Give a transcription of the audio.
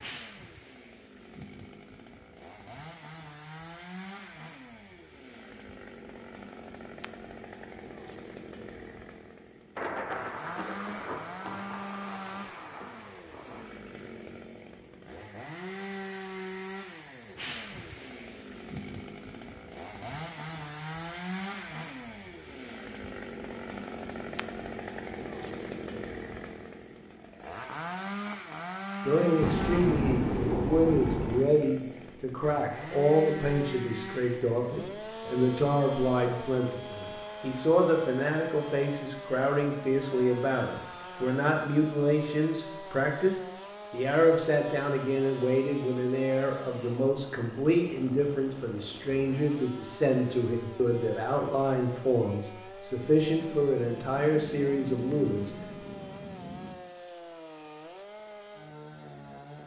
During extreme heat, the wood is ready to crack. All the paint should be scraped off it, and the tar applied plentifully. He saw the fanatical faces crowding fiercely about him. Were not mutilations practiced? The Arab sat down again and waited with an air of the most complete indifference for the stranger to descend to his hood that outlined forms sufficient for an entire series of lunas